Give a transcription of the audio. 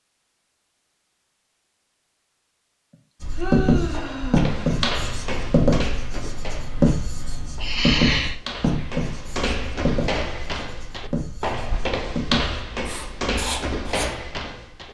(no speech)